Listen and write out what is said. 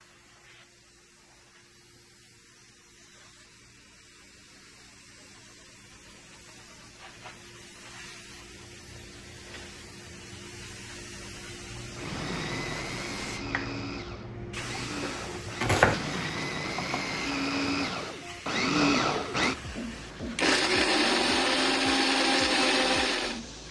(no speech)